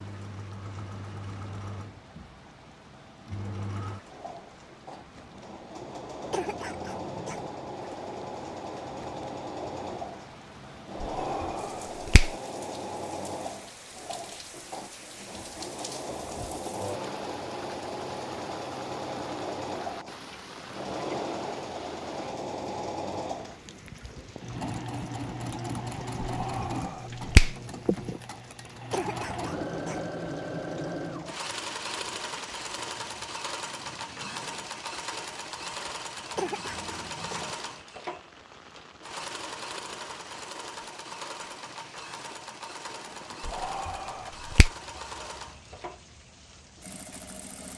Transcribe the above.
(no speech)